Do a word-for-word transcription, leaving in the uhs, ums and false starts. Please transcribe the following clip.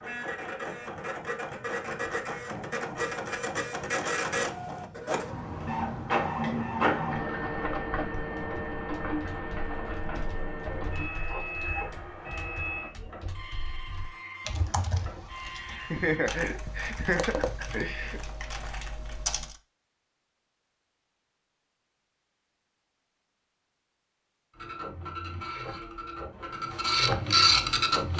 (no speech)